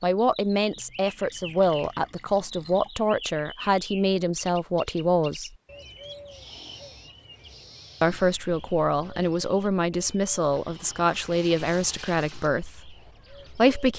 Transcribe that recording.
By what immense efforts of will, at the cost of what torture, had he made himself what he was? Our first real quarrel, and it was over my dismissal of the Scotch lady of aristocratic birth. Life became